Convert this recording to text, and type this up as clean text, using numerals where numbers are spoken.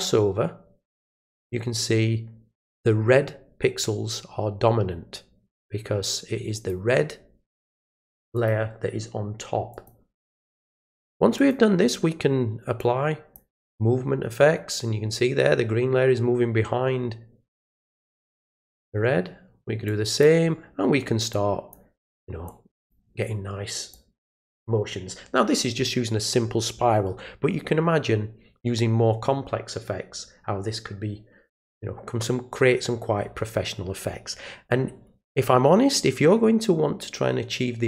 over, you can see the red pixels are dominant because it is the red layer that is on top. Once we have done this, we can apply movement effects, and you can see there the green layer is moving behind the red. We can do the same, and we can start, you know, getting nice motions. Now this is just using a simple spiral, but you can imagine using more complex effects, how this could be, you know, create some quite professional effects. And if I'm honest, if you're going to want to try and achieve the